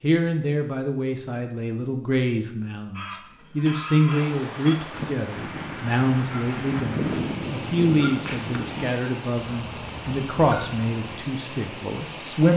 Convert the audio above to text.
Here and there by the wayside lay little grave mounds, either singly or grouped together, mounds lately dug. A few leaves had been scattered above them, and a cross made of 2 sticks.